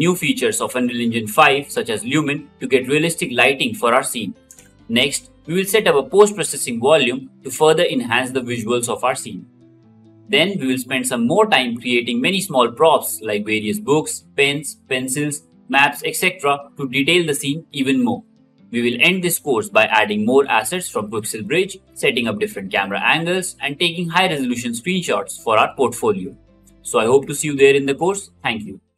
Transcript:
new features of Unreal Engine 5 such as Lumen to get realistic lighting for our scene. Next, we will set our post-processing volume to further enhance the visuals of our scene. Then we will spend some more time creating many small props like various books, pens, pencils, maps, etc. to detail the scene even more. We will end this course by adding more assets from Quixel Bridge, setting up different camera angles and taking high-resolution screenshots for our portfolio. So I hope to see you there in the course. Thank you.